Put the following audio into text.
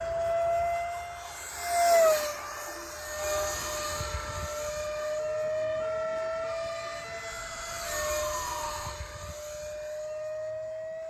(no speech)